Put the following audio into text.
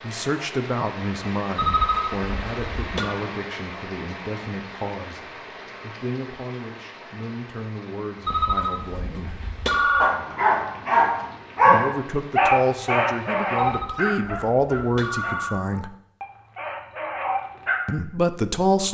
He searched about in his mind for an adequate malediction for the indefinite pause, the thing upon which men turn the words of final blame. When he overtook the tall soldier, he began to plead with all the words he could find. But the tall